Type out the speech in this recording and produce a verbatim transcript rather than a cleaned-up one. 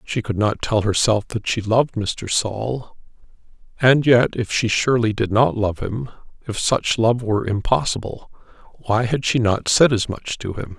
She could not tell herself that she loved Mister Saul. And yet, if she surely did not love him, if such love were impossible, why had she not said as much to him?